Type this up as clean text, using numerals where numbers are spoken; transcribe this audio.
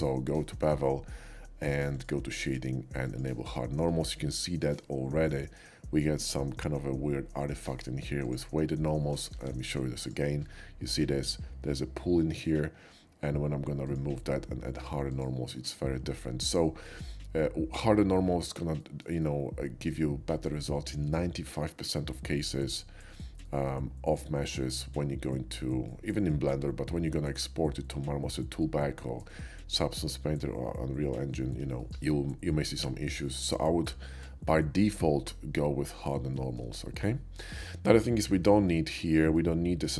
So go to bevel and go to shading and enable hard normals. You can see that already we get some kind of a weird artifact in here with weighted normals. Let me show you this again. You see this, there's a pool in here, and when I'm gonna remove that and add harder normals, it's very different. So harder normals is gonna, you know, give you better results in 95% of cases of meshes when you're going to, even in Blender, but when you're gonna export it to Marmoset Toolbag or Substance Painter or Unreal Engine, you know, you may see some issues. So I would by default go with harder normals. Okay, now the thing is, we don't need here, we don't need this